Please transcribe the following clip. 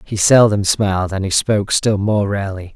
He seldom smiled, and he spoke still more rarely.